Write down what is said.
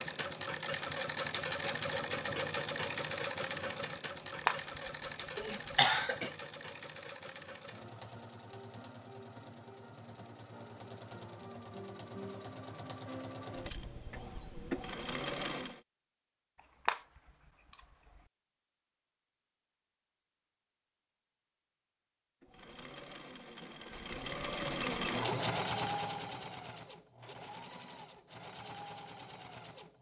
(no speech)